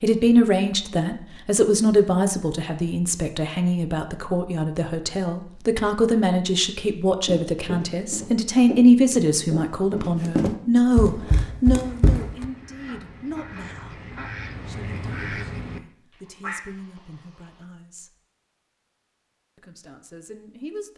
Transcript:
It had been arranged that, as it was not advisable to have the inspector hanging about the courtyard of the hotel, the clerk or the manager should keep watch over the Countess and detain any visitors who might call upon her. No, indeed, not now, she went on, the tears bringing up in her bright eyes. Circumstances, and he was